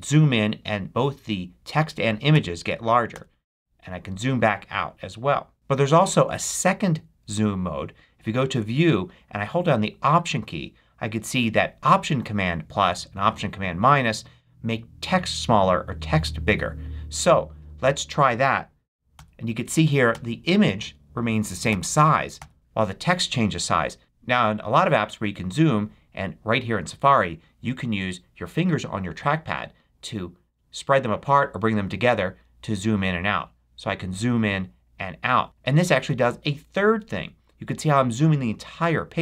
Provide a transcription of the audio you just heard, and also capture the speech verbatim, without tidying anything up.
zoom in and both the text and images get larger. And I can zoom back out as well. But there's also a second zoom mode. If you go to View and I hold down the Option key, I could see that Option Command plus and Option Command minus make text smaller or text bigger. So let's try that. And you can see here the image remains the same size while the text changes size. Now in a lot of apps where you can zoom, and right here in Safari you can use your fingers on your trackpad to spread them apart or bring them together to zoom in and out. So I can zoom in and out. And this actually does a third thing. You can see how I'm zooming the entire page.